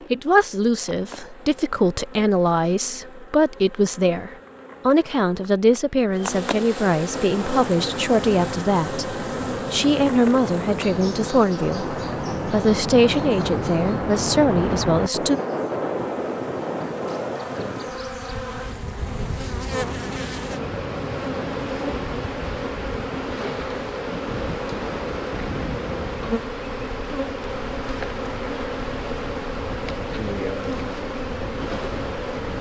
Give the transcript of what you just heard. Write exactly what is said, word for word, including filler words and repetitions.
It was elusive, difficult to analyze, but it was there. On account of the disappearance of Jenny Brice being published shortly after that, she and her mother had driven to Thornville, but the station agent there was surly as well as stupid.